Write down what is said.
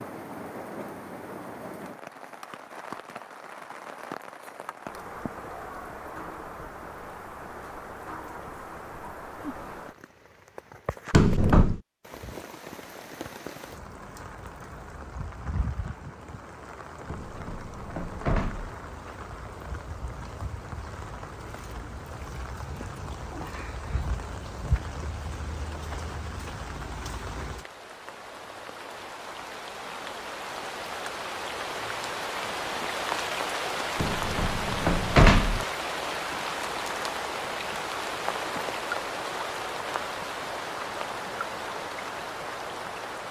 (no speech)